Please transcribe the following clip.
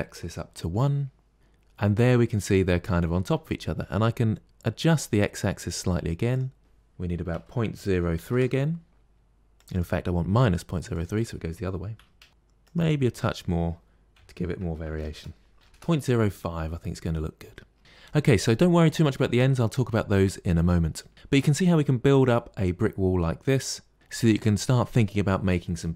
axis up to 1, and there we can see they're kind of on top of each other, and I can adjust the x-axis slightly again. We need about 0.03 again. In fact, I want minus 0.03, so it goes the other way. Maybe a touch more to give it more variation. 0.05 I think is going to look good. Okay, so don't worry too much about the ends, I'll talk about those in a moment. But you can see how we can build up a brick wall like this, so that you can start thinking about making some